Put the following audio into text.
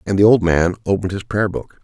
And the old man opened his prayer book.